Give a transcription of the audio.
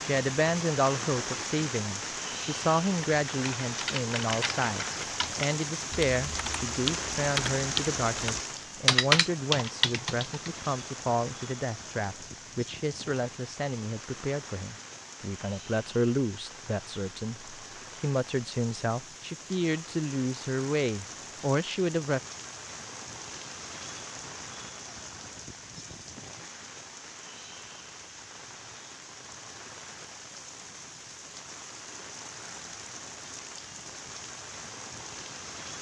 She had abandoned all hope of saving him. She saw him gradually hemmed in on all sides, and in despair she gazed round her into the darkness, and wondered whence he would presently come to fall into the death trap which his relentless enemy had prepared for him. "We cannot let her loose, that's certain," he muttered to himself. She feared to lose her way, or she would have